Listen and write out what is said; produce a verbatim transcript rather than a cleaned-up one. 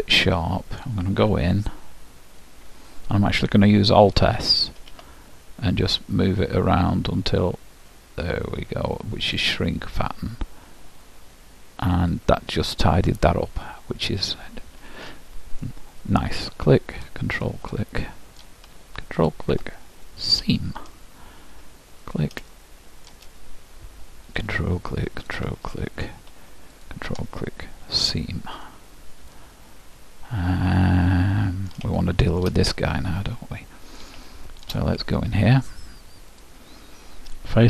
sharp. I'm going to go in. I'm actually going to use Alt S and just move it around until, there we go, which is shrink fatten, and that just tidied that up, which is nice. Click, control click, control click, seam, click, control click, control click, control click, seam. Um, we want to deal with this guy now, don't we? So let's go in here. Face